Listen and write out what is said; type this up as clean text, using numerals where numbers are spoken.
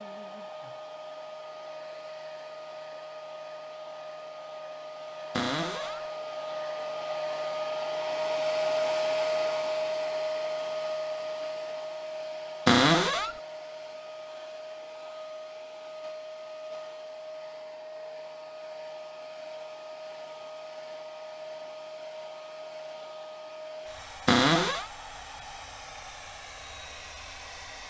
(no speech)